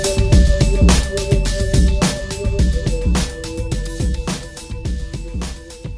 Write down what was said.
(no speech)